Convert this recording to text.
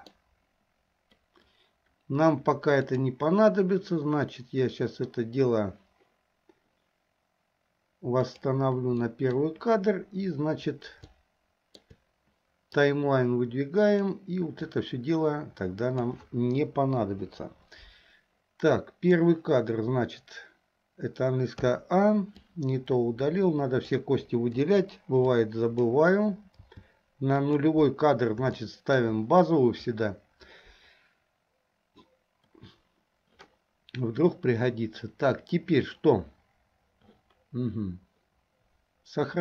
Нам пока это не понадобится, значит я сейчас это дело восстановлю на первый кадр. И значит таймлайн выдвигаем. И вот это все дело тогда нам не понадобится. Так, первый кадр, значит, это английское «а». Не то удалил, надо все кости выделять. Бывает, забываю. На нулевой кадр, значит, ставим базовую всегда. Вдруг пригодится. Так, теперь что? Сохраняем.